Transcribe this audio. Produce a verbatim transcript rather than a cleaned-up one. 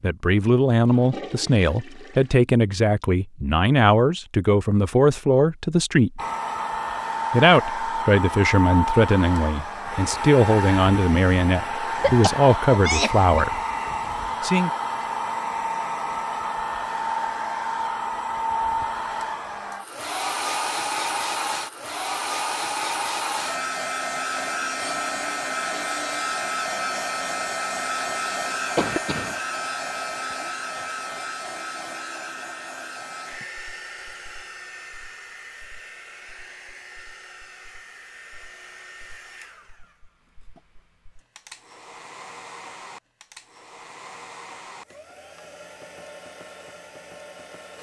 That brave little animal, the snail, had taken exactly nine hours to go from the fourth floor to the street. "Get out!" cried the fisherman threateningly, and still holding on to the marionette, who was all covered with flour. Sing.